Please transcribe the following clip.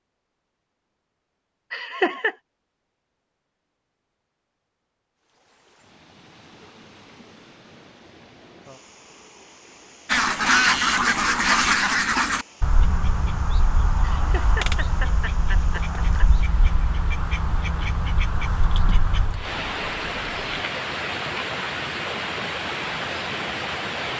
Oh,